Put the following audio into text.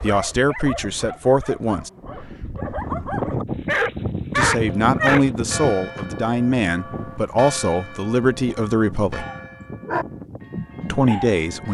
The austere preacher set forth at once to save not only the soul of the dying man, but also the liberty of the Republic. 20 days